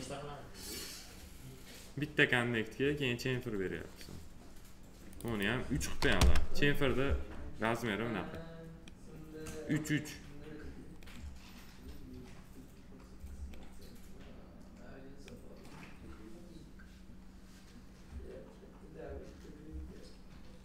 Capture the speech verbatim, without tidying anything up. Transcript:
Bitta konnektga keyin chamfer beryapsan. Uni ham uch qilib qo'yamiz. Chamferda razmeri bunaqa. uch uch.